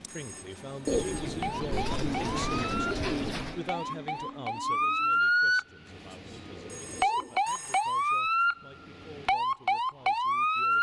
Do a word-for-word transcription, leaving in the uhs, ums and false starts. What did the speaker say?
Brinkley found that he was enjoying an excellent tea without having to answer as many questions about the Minister for Agriculture might be called on to reply to during